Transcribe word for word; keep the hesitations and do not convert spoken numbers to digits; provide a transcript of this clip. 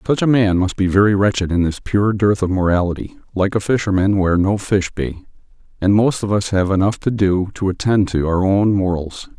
Such a man must be very wretched in this pure dearth of morality, like a fisherman where no fish be. And most of us have enough to do to attend to our own morals,